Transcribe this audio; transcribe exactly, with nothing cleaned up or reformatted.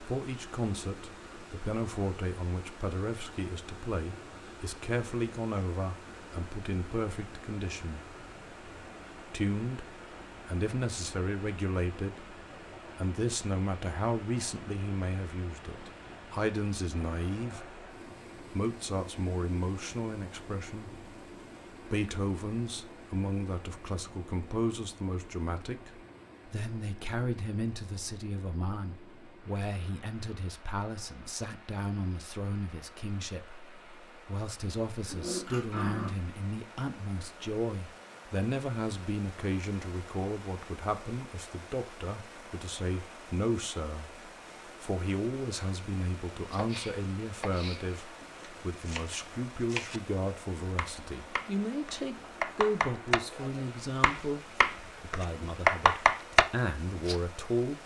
For each concert, the pianoforte on which Paderewski is to play is carefully gone over and put in perfect condition, tuned and if necessary regulated, and this no matter how recently he may have used it. Haydn's is naive, Mozart's more emotional in expression, Beethoven's, among that of classical composers, the most dramatic. Then they carried him into the city of Oman, where he entered his palace and sat down on the throne of his kingship, whilst his officers stood around him in the utmost joy. There never has been occasion to record what would happen if the doctor were to say, "No, sir," for he always has been able to answer in the affirmative with the most scrupulous regard for veracity. "You may take Go-Bottles for an example," replied Mother Hubbard, and wore a tall